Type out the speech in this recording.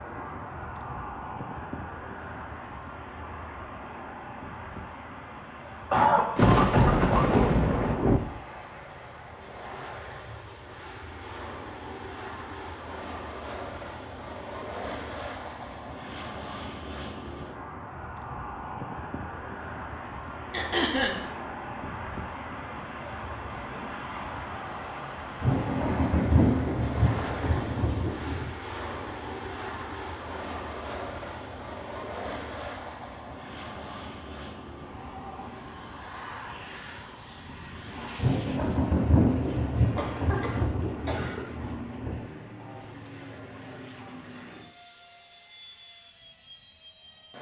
(no speech)